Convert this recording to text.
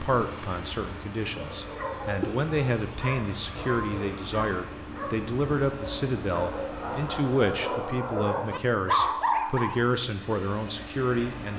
depart upon certain conditions. And when they had obtained the security they desired, they delivered up the citadel, into which the people of Machaerus put a garrison for their own security, and